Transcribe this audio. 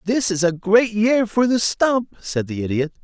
"This is a great year for the stump," said the Idiot.